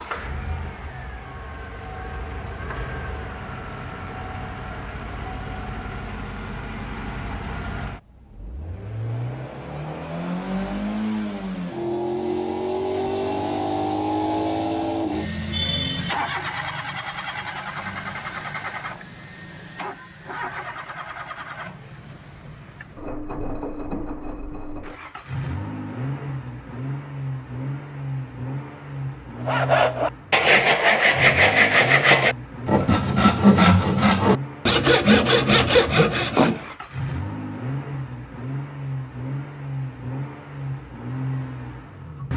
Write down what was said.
(no speech)